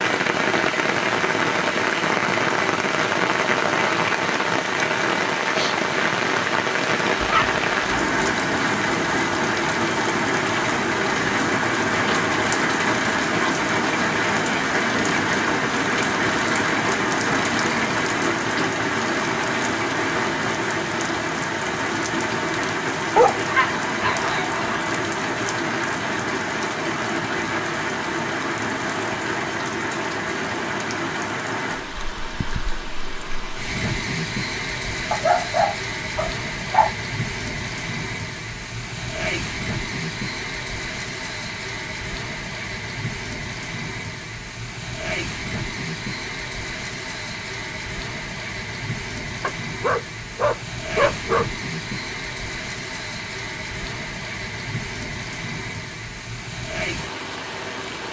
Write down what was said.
(no speech)